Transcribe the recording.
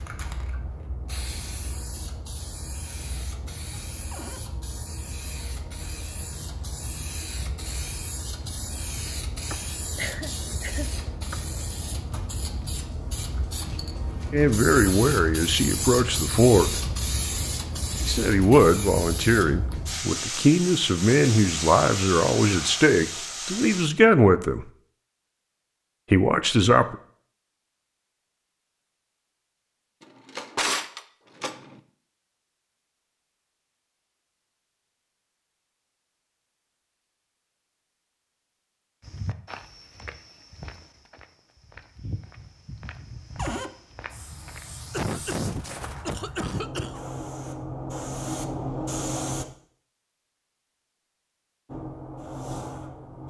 And very wary as she approached the fort. He said he would, volunteering, with the keenness of men whose lives are always at stake, to leave his gun with them. He watched his